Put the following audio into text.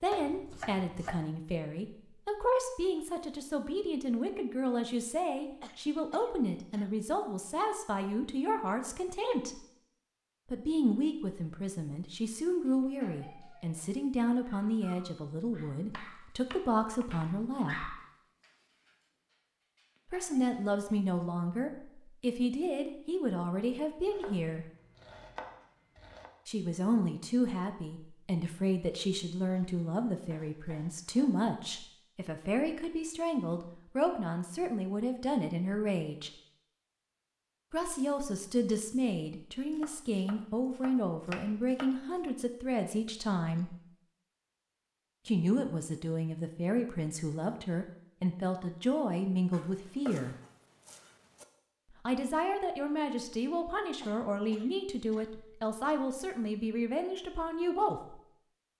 Then, added the cunning fairy, of course, being such a disobedient and wicked girl as you say, she will open it and the result will satisfy you to your heart's content. But being weak with imprisonment, she soon grew weary, and sitting down upon the edge of a little wood, took the box upon her lap. Percinet loves me no longer. If he did, he would already have been here. She was only too happy, and afraid that she should learn to love the fairy prince too much. If a fairy could be strangled, Grognon certainly would have done it in her rage. Graciosa stood dismayed, turning the skein over and over and breaking hundreds of threads each time. She knew it was the doing of the fairy prince who loved her, and felt a joy mingled with fear. I desire that your majesty will punish her or leave me to do it, else I will certainly be revenged upon you both.